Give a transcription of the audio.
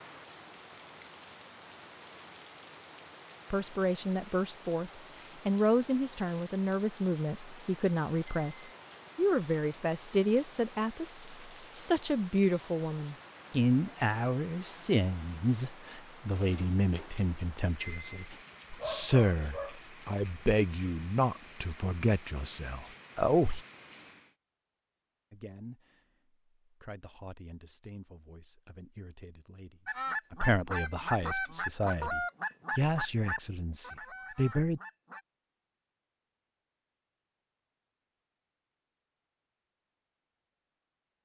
Perspiration that burst forth, and rose in his turn with a nervous movement he could not repress. "You are very fastidious," said Athos. "Such a beautiful woman." "In our sins," the lady mimicked him contemptuously. "Sir, I beg you not to forget yourself." "Oh!" "Again?" cried the haughty and disdainful voice of an irritated lady, apparently of the highest society. "Yes, your excellency. They buried..."